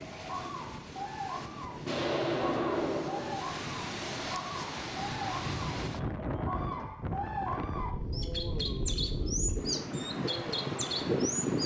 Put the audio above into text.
(no speech)